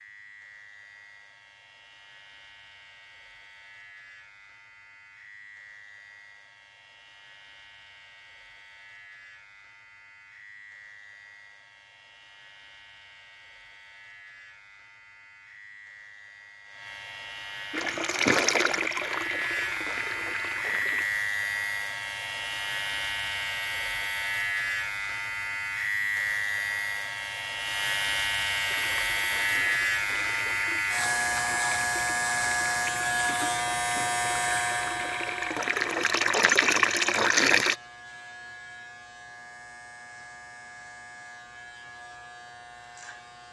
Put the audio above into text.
(no speech)